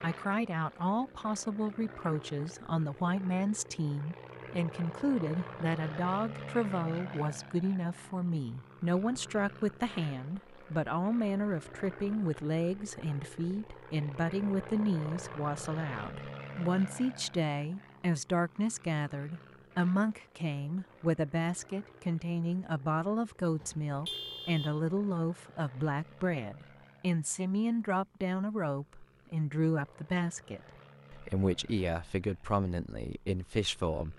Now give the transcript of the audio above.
I cried out all possible reproaches on the white man's team and concluded that a dog travaux was good enough for me. No one struck with the hand, but all manner of tripping with legs and feet and butting with the knees was allowed. Once each day, as darkness gathered, a monk came with a basket containing a bottle of goat's milk and a little loaf of black bread, and Simeon dropped down a rope and drew up the basket, in which Ea figured prominently in fish form